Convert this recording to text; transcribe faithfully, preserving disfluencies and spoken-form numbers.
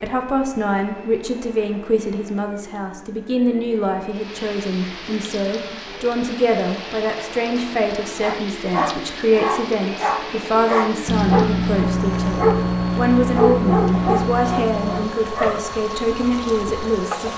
At half past nine Richard Devine quitted his mother's house to begin the new life he had chosen, and so, drawn together by that strange fate of circumstance which creates events, the father and son approached each other. One was an old man, whose white hair and wrinkled face gave token that he was at least sixty.